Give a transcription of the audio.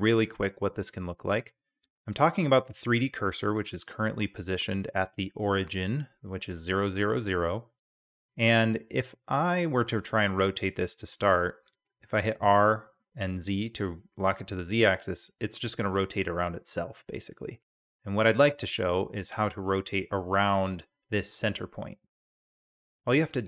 really quick what this can look like. I'm talking about the 3D cursor, which is currently positioned at the origin, which is 0, 0, 0. And if I were to try and rotate this to start, if I hit R and Z to lock it to the Z axis, it's just going to rotate around itself, basically. And what I'd like to show is how to rotate around this center point. All you have to